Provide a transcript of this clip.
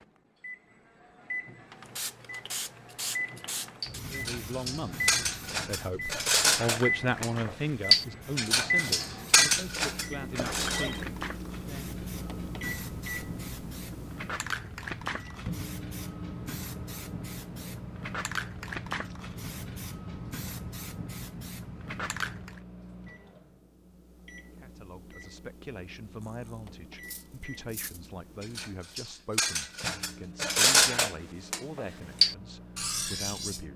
All these long months, said Hope, of which that on her finger is only the symbol. I don't look glad enough to see them. Catalogued as a speculation for my advantage. Imputations like those you have just spoken against these young ladies or their connections without rebuke.